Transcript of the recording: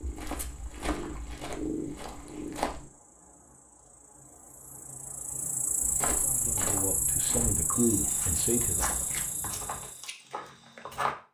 Go up to some of the crew and say to them,